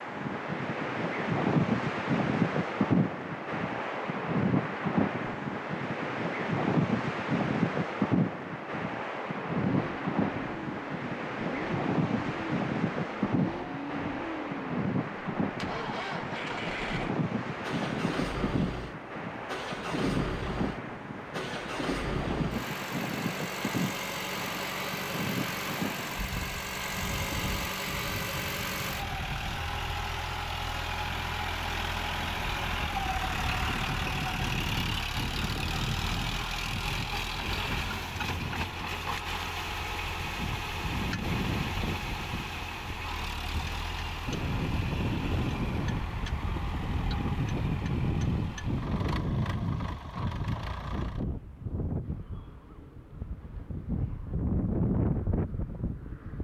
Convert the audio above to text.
(no speech)